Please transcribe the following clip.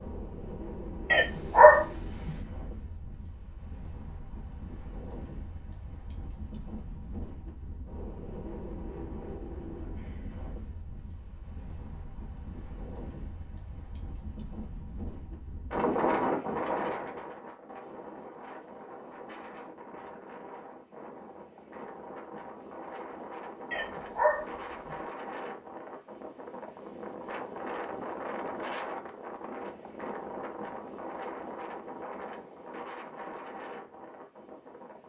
(no speech)